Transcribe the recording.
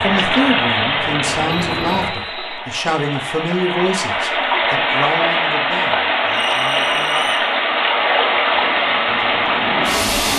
From the third round came sounds of laughter, the shouting of familiar voices, the growling of a bell.